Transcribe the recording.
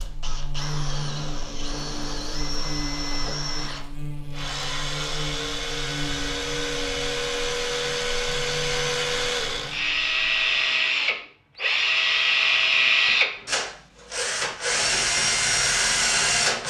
(no speech)